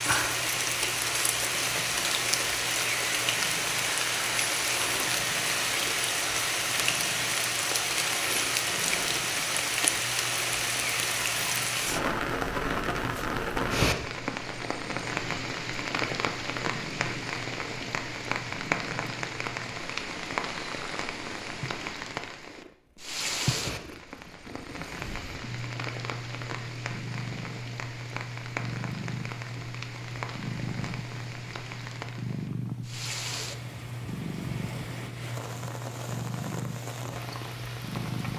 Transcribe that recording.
(no speech)